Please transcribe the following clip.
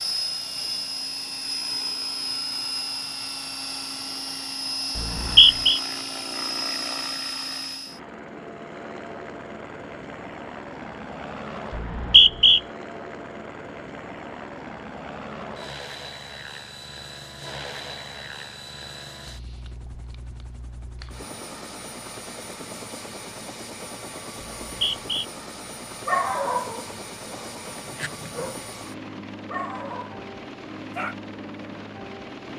(no speech)